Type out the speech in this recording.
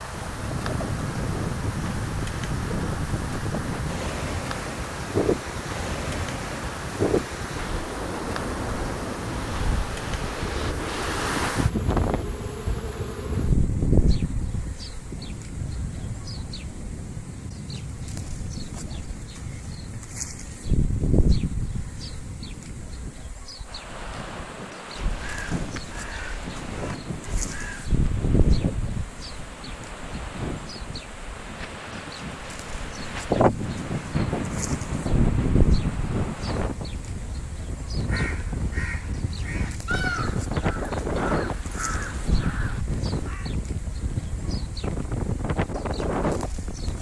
(no speech)